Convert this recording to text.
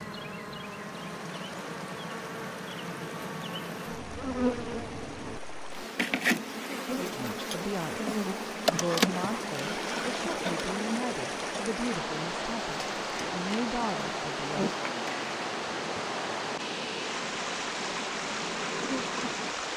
Lord Monster is shortly being wedded to the beautiful Miss Tempest, a new daughter of the Oak.